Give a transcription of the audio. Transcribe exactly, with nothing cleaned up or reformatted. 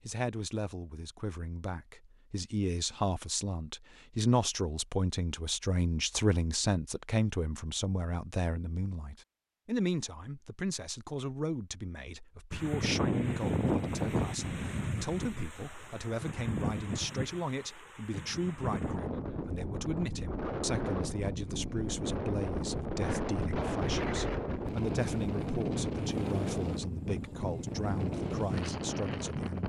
His head was level with his quivering back, his ears half aslant, his nostrils pointing to a strange, thrilling scent that came to him from somewhere out there in the moonlight. In the meantime, the princess had caused a road to be made of pure shining gold leading to her castle, and told her people that whoever came riding straight along it would be the true bridegroom, and they were to admit him. Seconds, the edge of the spruce was a blaze of death-dealing flashes, and the deafening reports of the two rifles and the big Colt drowned the cries and struggles of the animals.